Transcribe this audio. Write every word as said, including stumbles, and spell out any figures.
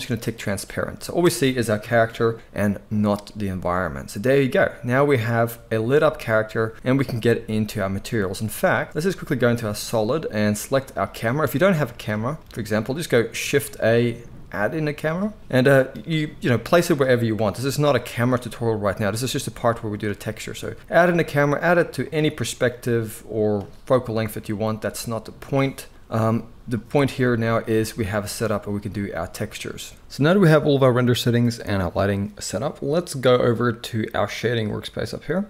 just going to tick transparent. So all we see is our character and not the environment. So there you go. Now we have a lit up character and we can get into our materials. In fact, let's just quickly go into our solid and select our camera. If you don't have a camera, for example, just go Shift A, add in a camera, and uh, you you know place it wherever you want. This is not a camera tutorial right now. This is just a part where we do the texture. So add in a camera, add it to any perspective or focal length that you want. That's not the point. Um, the point here now is we have a setup and we can do our textures. So now that we have all of our render settings and our lighting set up, let's go over to our shading workspace up here.